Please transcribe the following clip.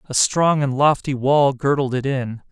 A strong and lofty wall girdled it in,